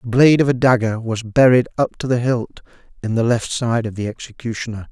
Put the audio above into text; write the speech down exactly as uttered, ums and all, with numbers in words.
The blade of a dagger was buried up to the hilt in the left side of the executioner.